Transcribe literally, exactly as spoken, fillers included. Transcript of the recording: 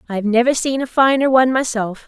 I've never seen a finer one myself.